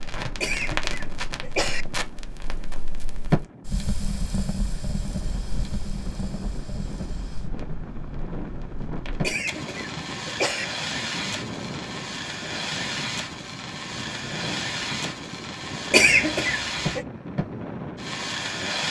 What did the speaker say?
(no speech)